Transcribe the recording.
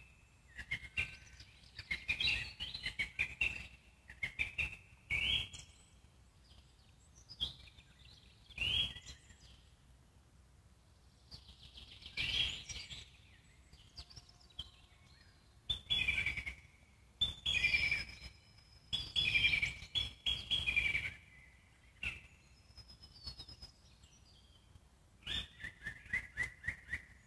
(no speech)